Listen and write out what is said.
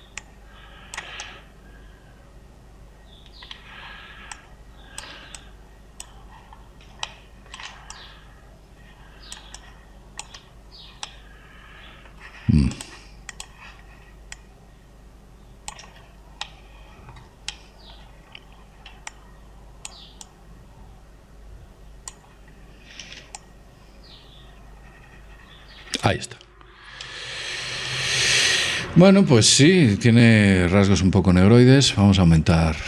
Ahí está. Bueno, pues sí, tiene rasgos un poco negroides. Vamos a aumentar